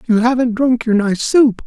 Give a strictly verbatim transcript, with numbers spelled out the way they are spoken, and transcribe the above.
You haven't drunk your nice soup.